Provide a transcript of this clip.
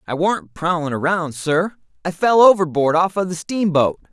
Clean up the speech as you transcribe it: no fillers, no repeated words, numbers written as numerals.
I weren't prowling around, sir. I fell overboard off of the steamboat.